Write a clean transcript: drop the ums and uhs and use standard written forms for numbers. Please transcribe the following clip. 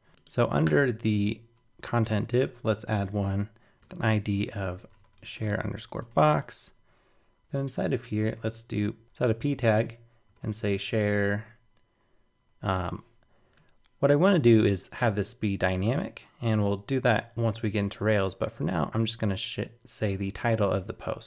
So under the content div, let's add one, an ID of share_box. Then inside of here, let's set a p tag and say share. What I want to do is have this be dynamic, and we'll do that once we get into Rails. But for now, I'm just going to say the title of the post.